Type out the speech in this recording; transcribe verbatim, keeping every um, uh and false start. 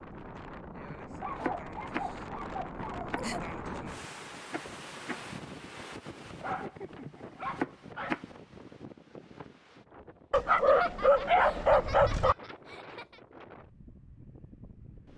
(no speech)